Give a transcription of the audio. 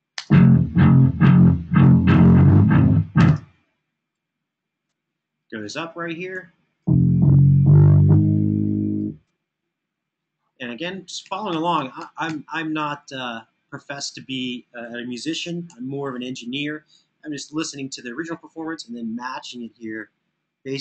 Goes up right here. And again, just following along, I'm not professed to be a musician. I'm more of an engineer. I'm just listening to the original performance and then matching it here